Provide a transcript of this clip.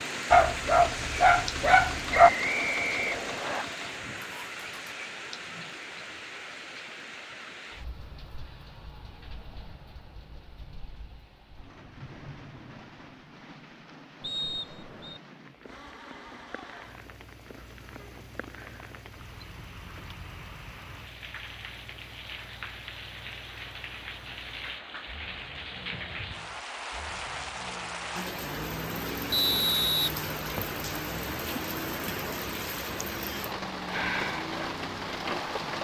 (no speech)